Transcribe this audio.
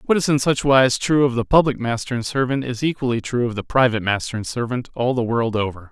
What is in such wise true of the public master and servant is equally true of the private master and servant all the world over.